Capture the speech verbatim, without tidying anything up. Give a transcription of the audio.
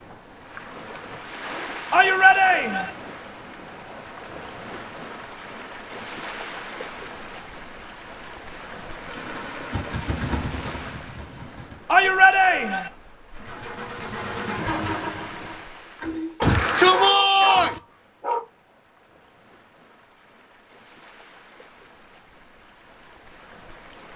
Are you ready? Are you ready? Come on!